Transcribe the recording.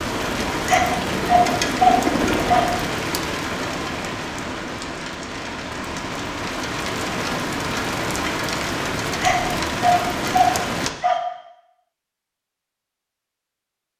(no speech)